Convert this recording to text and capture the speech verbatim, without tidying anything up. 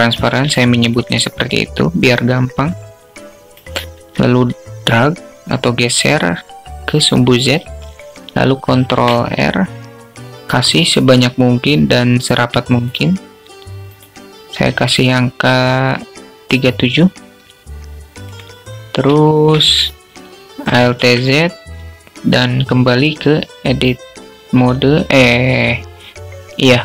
transparan, saya menyebutnya seperti itu biar gampang. Lalu drag atau geser ke sumbu Z, lalu Ctrl R, kasih sebanyak mungkin dan serapat mungkin. Saya kasih angka tiga puluh tujuh. Terus Alt Z dan kembali ke edit mode, eh iya